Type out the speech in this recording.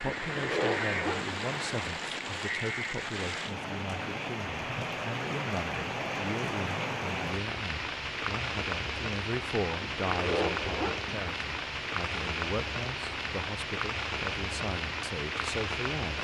Population of London is 1/7 of the total population of the United Kingdom, and in London, year in and year out, 1 adult in every 4 dies in public charity, either in the workhouse, the hospital, or the asylum. So to social life.